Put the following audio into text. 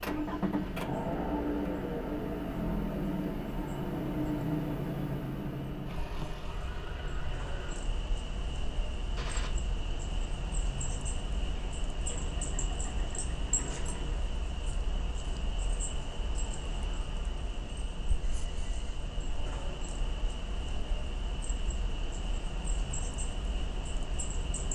(no speech)